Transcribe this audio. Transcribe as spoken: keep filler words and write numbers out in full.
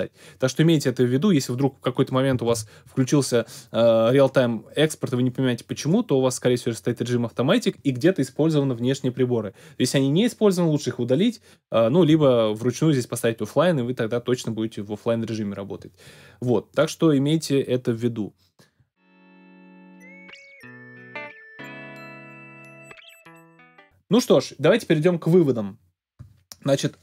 Так что имейте это в виду, если вдруг в какой-то момент у вас включился э, real-time экспорт, и вы не понимаете почему, то у вас, скорее всего, стоит режим автоматик, и где-то использованы внешние приборы. Если они не использованы, лучше их удалить, э, ну, либо вручную здесь поставить офлайн, и вы тогда точно будете в офлайн режиме работать. Вот, так что имейте это в виду. Ну что ж, давайте перейдем к выводам. Значит,